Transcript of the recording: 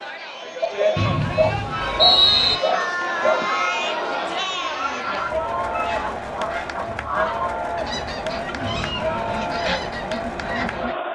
(no speech)